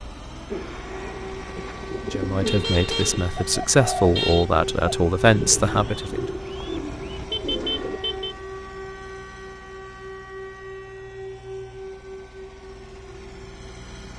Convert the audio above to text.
Joe might have made this method successful, or that, at all events, the habit of it.